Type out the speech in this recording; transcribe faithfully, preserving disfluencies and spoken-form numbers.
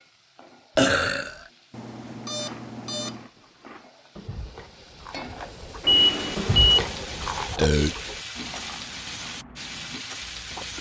Uh.